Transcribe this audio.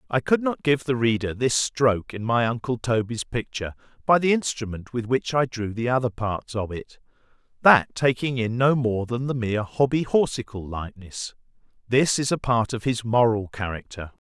I could not give the reader this stroke in my Uncle Toby's picture by the instrument with which I drew the other parts of it, that taking in no more than the mere hobby-horsical likeness. This is a part of his moral character,